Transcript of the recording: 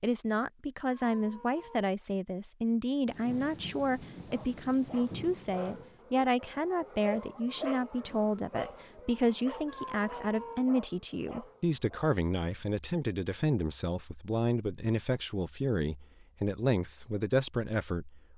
It is not because I am his wife that I say this. Indeed, I am not sure it becomes me to say it. Yet I cannot bear that you should not be told of it, because you think he acts out of enmity to you." He seized a carving knife and attempted to defend himself with blind but ineffectual fury, and at length, with a desperate effort,